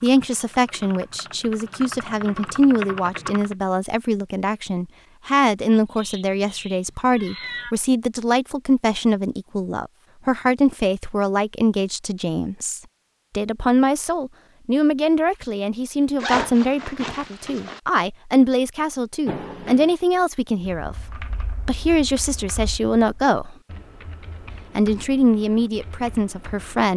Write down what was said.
The anxious affection which she was accused of having continually watched in Isabella's every look and action had, in the course of their yesterday's party, received the delightful confession of an equal love. Her heart and faith were alike engaged to James. "Did, upon my soul. Knew him again directly, and he seemed to have got some very pretty cattle too. Aye, and Blaise Castle too, and anything else we can hear of. But here is your sister says she will not go." And entreating the immediate presence of her friend,